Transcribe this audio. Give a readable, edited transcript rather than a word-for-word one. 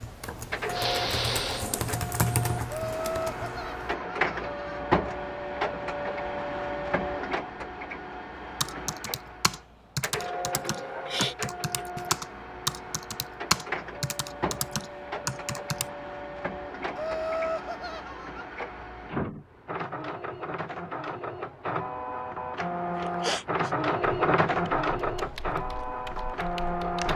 (no speech)